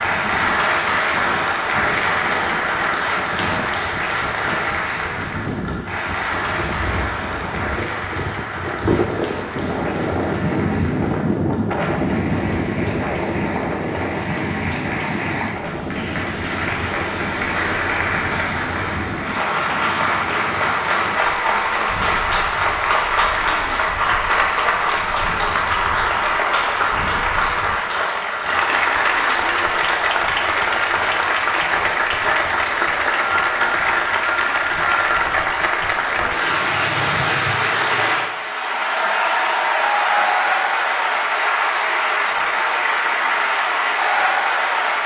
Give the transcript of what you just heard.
(no speech)